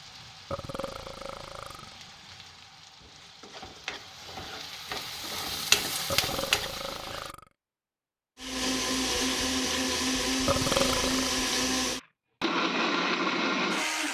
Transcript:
(no speech)